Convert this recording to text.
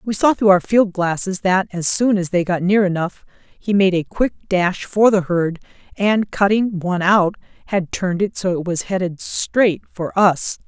We saw through our field glasses that, as soon as they got near enough, he made a quick dash for the herd and, cutting one out, had turned it so it was headed straight for us.